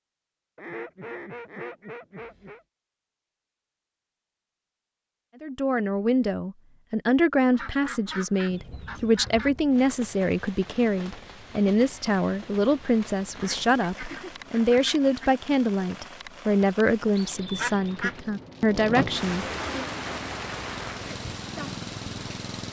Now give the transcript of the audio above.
Neither door nor window, an underground passage was made, through which everything necessary could be carried, and in this tower the little Princess was shut up, and there she lived by candlelight, where never a glimpse of the sun could come in her direction.